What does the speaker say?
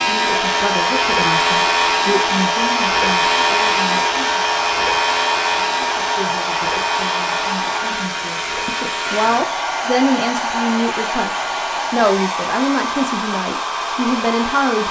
Muito ocupada, você gosta de Well, then in answer to your mute request, no, he said, I will not kiss you tonight. You have been entirely